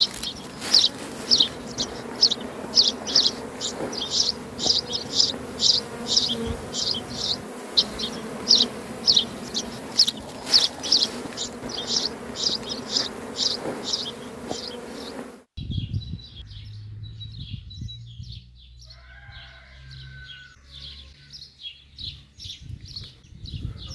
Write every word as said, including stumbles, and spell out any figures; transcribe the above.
(no speech)